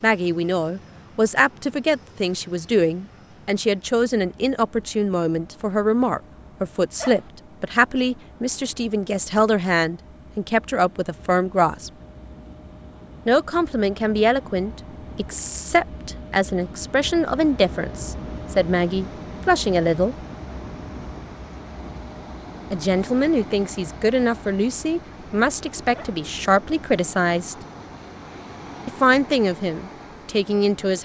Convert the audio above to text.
Maggie, we know, was apt to forget the things she was doing, and she had chosen an inopportune moment for her remark. Her foot slipped, but happily Mr. Stephen Guest held her hand and kept her up with a firm grasp. "No compliment can be eloquent, except as an expression of indifference," said Maggie, flushing a little. "A gentleman who thinks he's good enough for Lucy must expect to be sharply criticized." "A fine thing of him, taking into his